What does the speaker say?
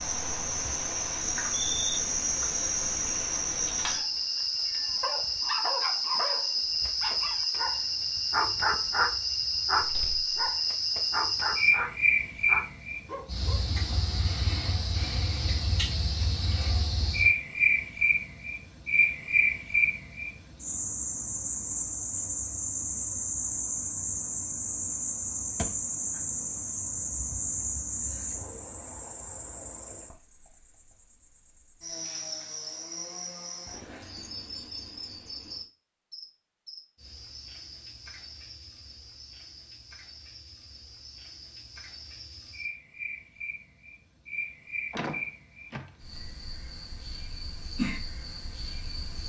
(no speech)